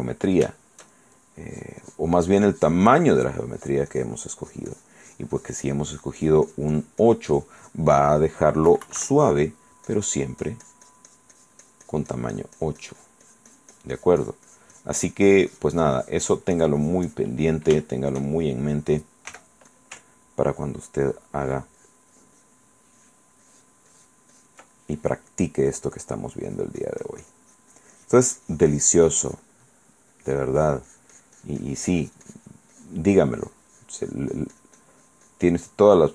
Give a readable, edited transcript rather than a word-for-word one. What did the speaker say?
geometría, o más bien el tamaño de la geometría que hemos escogido. Y pues que si hemos escogido un 8, va a dejarlo suave, pero siempre con tamaño 8. ¿De acuerdo? Así que, pues nada, eso téngalo muy pendiente, téngalo muy en mente para cuando usted haga y practique esto que estamos viendo el día de hoy. Esto es delicioso, de verdad. Y sí, dígamelo. Tienes todas las